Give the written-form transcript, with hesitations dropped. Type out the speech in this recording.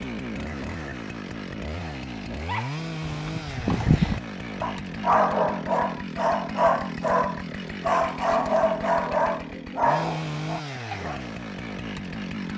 (no speech)